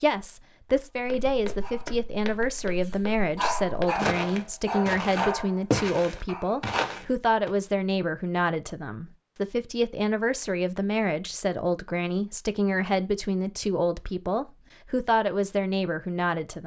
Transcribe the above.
"Yes, this very day is the 50th anniversary of the marriage," said old Granny, sticking her head between the two old people, who thought it was their neighbor who nodded to them. "The 50th anniversary of the marriage," said old Granny, sticking her head between the two old people, who thought it was their neighbor who nodded to them.